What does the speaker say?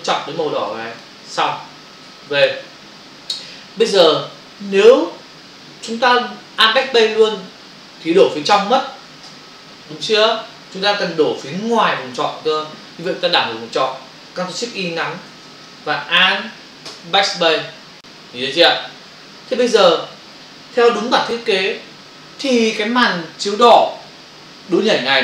chọn cái màu đỏ này, xong về. Bây giờ nếu chúng ta ăn backplane luôn thì đổ phía trong mất, đúng chưa? Chúng ta cần đổ phía ngoài vùng chọn cơ. Như vậy ta đảm vùng chọn, Ctrl Shift Y ngắn và Alt Backspace, nhìn thấy chưa? Thế bây giờ theo đúng bản thiết kế thì cái màn chiếu đỏ đuôi nhảy này